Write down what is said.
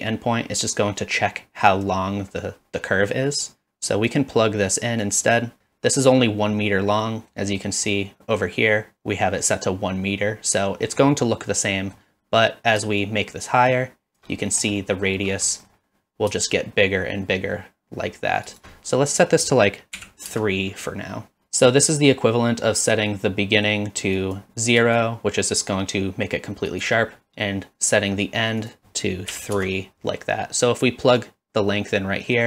endpoint is just going to check how long the curve is. So we can plug this in instead. This is only 1 meter long. As you can see over here, we have it set to 1 meter. So it's going to look the same, but as we make this higher, you can see the radius will just get bigger and bigger like that. So let's set this to like 3 for now. So this is the equivalent of setting the beginning to 0, which is just going to make it completely sharp, and setting the end to 3 like that. So if we plug the length in right here,